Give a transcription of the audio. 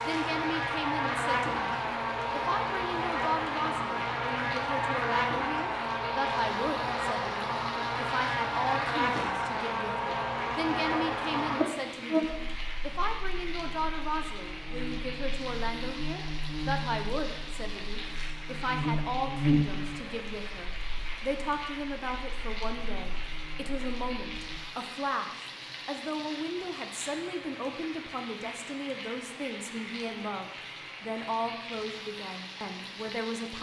Then Ganymede came in and said to him, "If I bring in your daughter Rosaline, will you give her to a rival here?" "That I would," said the youth, "if I had all kingdoms to give you." Then Ganymede came in and said to him, "If I bring in your daughter Rosaline, will you give her to Orlando here?" "That I would," said the youth, "if I had all kingdoms to give with her." They talked to him about it for one day. It was a moment, a flash, as though a window had suddenly been opened upon the destiny of those things whom he had loved. Then all closed again, and where there was a